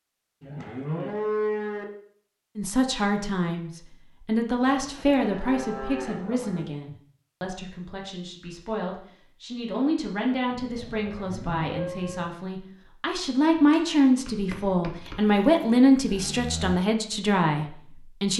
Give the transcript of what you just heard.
In such hard times, and at the last fair the price of pigs had risen again. Lest her complexion should be spoiled, she need only to run down to the spring close by and say softly, "I should like my churns to be full, and my wet linen to be stretched on the hedge to dry," and she